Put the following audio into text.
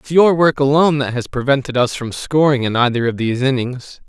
It's your work alone that has prevented us from scoring in either of these innings.